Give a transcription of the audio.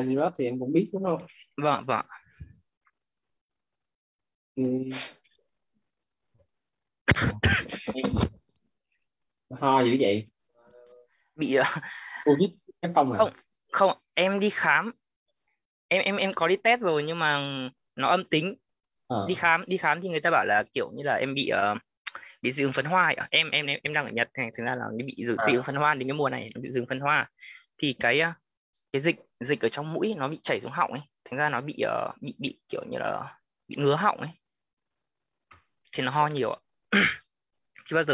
Azimuth thì em cũng biết đúng không? Vâng, vâng. Ho gì vậy? Bị Covid F0 à? Không, em đi khám. Em có đi test rồi nhưng mà nó âm tính. Đi khám thì người ta bảo là kiểu như là em bị dị ứng phấn hoa. Em đang ở Nhật, thực ra là bị dị ứng phấn hoa đến cái mùa này, nó bị dị ứng phấn hoa. Thì cái dịch ở trong mũi nó bị chảy xuống họng ấy, thành ra nó bị kiểu như là bị ngứa họng ấy, thì nó ho nhiều ạ. Chứ bao giờ